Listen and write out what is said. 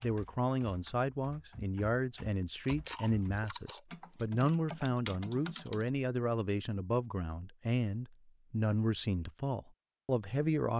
They were crawling on sidewalks, in yards, and in streets, and in masses. But none were found on roofs or any other elevation above ground, and none were seen to fall. Of heavier